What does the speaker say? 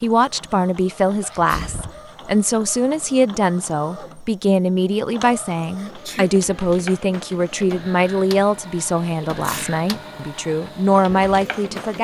He watched Barnaby fill his glass, and so soon as he had done so, began immediately by saying, "I do suppose you think you were treated mightily ill to be so handled last night. Be true, nor am I likely to forget